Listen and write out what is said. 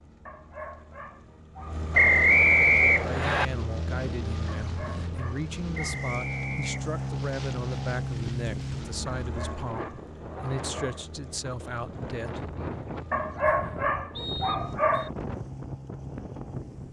The animal guided him now, and reaching the spot, he struck the rabbit on the back of the neck with the side of his palm, and it stretched itself out dead.